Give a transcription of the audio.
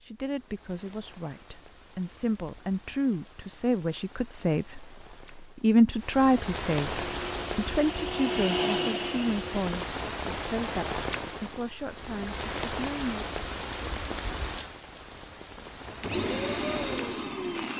She did it because it was right, and simple and true to save where she could save, even to try to save. In 22 days of her teeming toil, she felt that, and for a short time she could no more.